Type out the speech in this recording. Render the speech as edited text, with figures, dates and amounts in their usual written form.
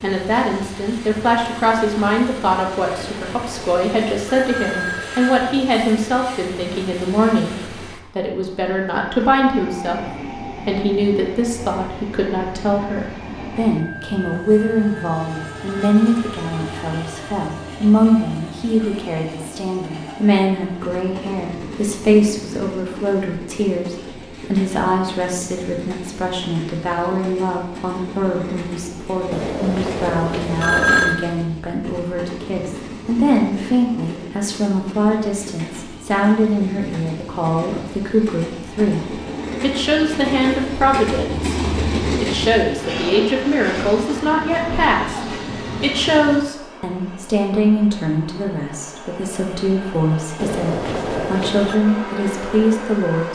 And at that instant there flashed across his mind the thought of what Serpuhovskoy had just said to him, and what he had himself been thinking in the morning, that it was better not to bind himself, and he knew that this thought he could not tell her. Then came a withering volley, and many of the gallant fellows fell. Among them he who carried the standard. The man had grey hair, his face was overflowed with tears, and his eyes rested with an expression of devouring love upon her whom he supported, and whose brow he now and again bent over to kiss. And then, faintly, as from a far distance, sounded in her ear the call of the cuckoo 3. It shows the hand of Providence. It shows that the age of miracles is not yet past. It shows... And, standing and turning to the rest, with a subdued voice, he said, "My children, it has pleased the Lord